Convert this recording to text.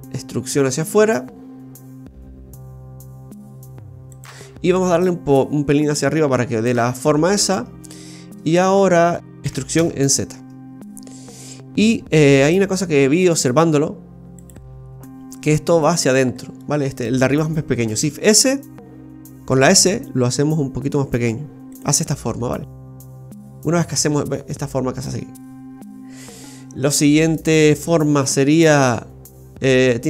extrusión hacia afuera. Y vamos a darle un pelín hacia arriba para que dé la forma esa. Y ahora extrusión en Z. Y hay una cosa que vi observándolo, que esto va hacia adentro, ¿vale? El de arriba es más pequeño. Shift S, con la S lo hacemos un poquito más pequeño. Hace esta forma, ¿vale? Una vez que hacemos esta forma que hace así. La siguiente forma sería... tiene